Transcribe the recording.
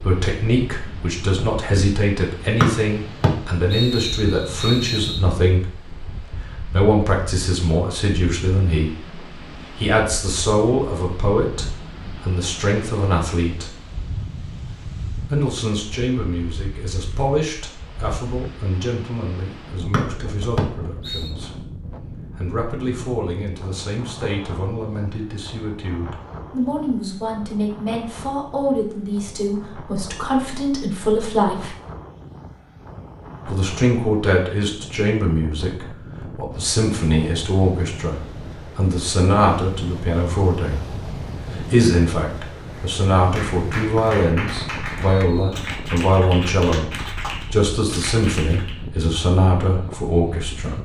A technique which does not hesitate at anything, and an industry that flinches at nothing. No one practices more assiduously than he. He adds the soul of a poet and the strength of an athlete. Mendelssohn's chamber music is as polished, affable and gentlemanly as most of his other productions, and rapidly falling into the same state of unlamented desuetude. The morning was one to make men far older than these two, most confident and full of life. For the string quartet is to chamber music what the symphony is to orchestra, and the sonata to the pianoforte. Is in fact a sonata for 2 violins, viola and violoncello, just as the symphony is a sonata for orchestra.